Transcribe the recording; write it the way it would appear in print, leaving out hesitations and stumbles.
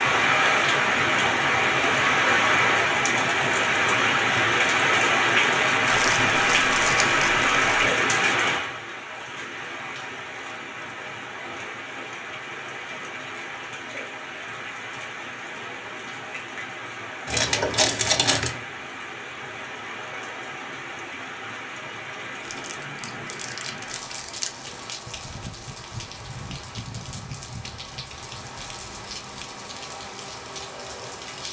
(no speech)